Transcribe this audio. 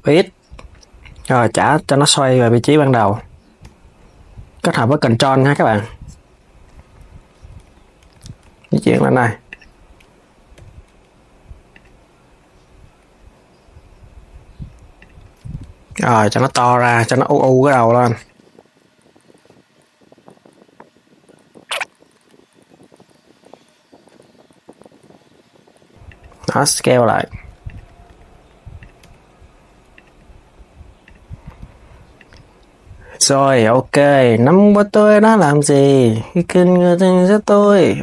Biết. Rồi trả cho nó xoay về vị trí ban đầu. Kết hợp với Ctrl ha các bạn. Di chuyển lên này. Rồi cho nó to ra, cho nó u cái đầu lên. Đó, scale lại. Rồi ok, nắm của tôi đã làm gì? Cái kênh của tôi